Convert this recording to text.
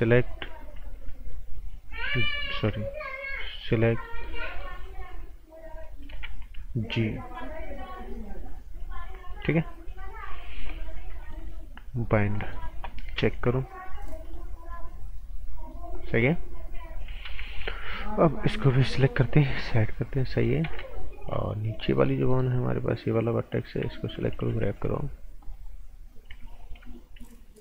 select G, ठीक है। Bind check करो, सही है। अब इसको भी सिलेक्ट करते हैं, सेट करते हैं, सही है। और नीचे वाली जो वन है हमारे पास, ये वाला वर्टेक्स है, इसको सिलेक्ट करो, ग्रैब करो,